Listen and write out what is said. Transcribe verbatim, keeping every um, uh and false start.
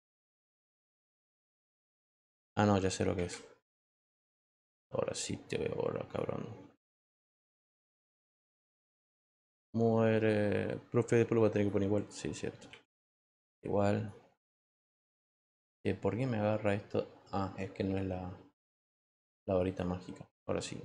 Ah, no, ya sé lo que es. Ahora sí te voy a borrar, cabrón. Muere. Profe, después lo voy a tener que poner igual. Sí, cierto. Igual. ¿Por qué me agarra esto? Ah, es que no es la, la varita mágica. Ahora sí.